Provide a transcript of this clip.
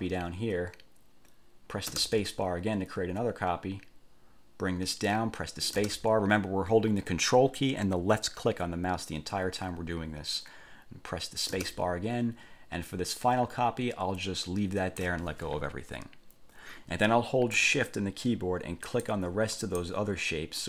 down here. Press the space bar again to create another copy. Bring this down, press the space bar. Remember, we're holding the control key and the left click on the mouse the entire time we're doing this. And press the space bar again. And for this final copy, I'll just leave that there and let go of everything. And then I'll hold Shift in the keyboard and click on the rest of those other shapes